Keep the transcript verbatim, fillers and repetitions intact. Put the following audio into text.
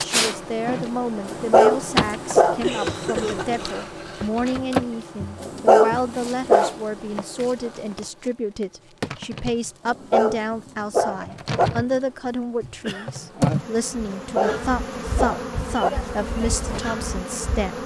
She was there the moment the mail sacks came up from the depot, morning and evening, or while the letters were being sorted and distributed. She paced up and down outside, under the cottonwood trees, listening to the thump, thump, thump of Mister Thompson's stamp.